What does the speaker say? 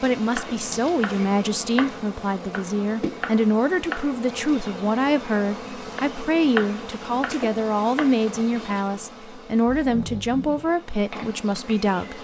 "But it must be so, your Majesty," replied the vizir, "and in order to prove the truth of what I have heard, I pray you to call together all the maids in your palace and order them to jump over a pit which must be dug.